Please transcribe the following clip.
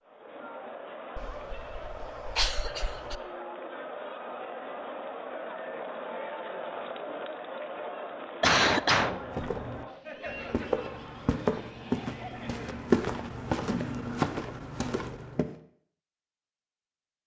(no speech)